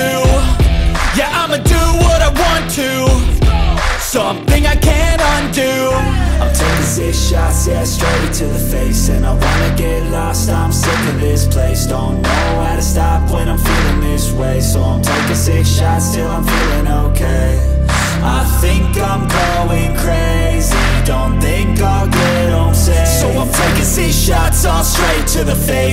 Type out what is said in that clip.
Yeah, I'ma do what I want to, something I can't undo. I'm taking 6 shots, yeah, straight to the face. And I wanna get lost, I'm sick of this place. Don't know how to stop when I'm feeling this way. So I'm taking 6 shots till I'm feeling okay. I think I'm going crazy, don't think I'll get home safe. So I'm taking 6 shots all straight to the face.